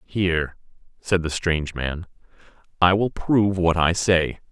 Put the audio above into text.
"Here," said the strange man, "I will prove what I say.